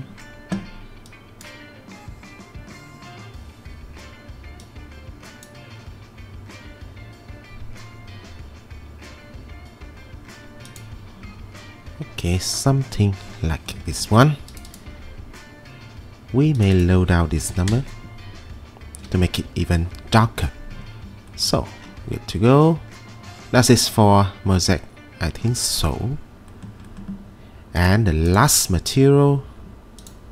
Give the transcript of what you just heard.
Okay, something like this one. We may load out this number to make it even darker. So, good to go. That is for mosaic, I think so. And the last material